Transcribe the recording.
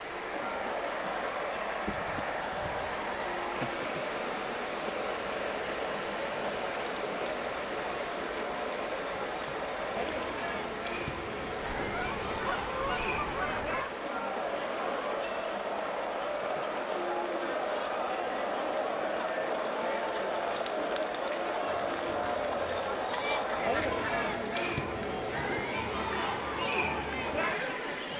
(no speech)